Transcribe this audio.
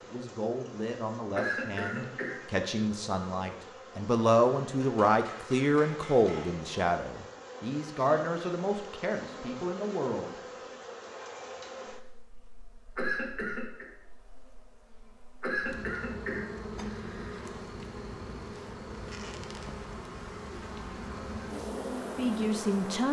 was gold lit on the left hand, catching the sunlight, and below and to the right, clear and cold in the shadow. These gardeners are the most careless people in the world. Figures in